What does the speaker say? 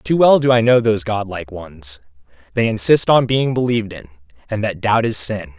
Too well do I know those godlike ones. They insist on being believed in, and that doubt is sin.